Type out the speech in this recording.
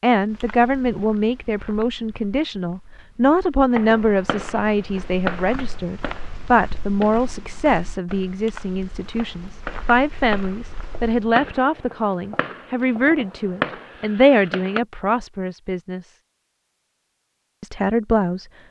and the government will make their promotion conditional not upon the number of societies they have registered, but the moral success of the existing institutions. 5 families that had left off the calling have reverted to it, and they are doing a prosperous business. His tattered blouse